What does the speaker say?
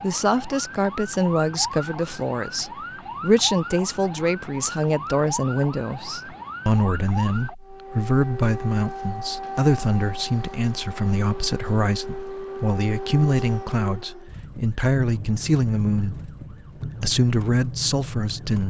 The softest carpets and rugs covered the floors. Rich and tasteful draperies hung at doors and windows. Onward, and then, reverbed by the mountains, other thunder seemed to answer from the opposite horizon, while the accumulating clouds, entirely concealing the moon, assumed a red sulphurous tinge.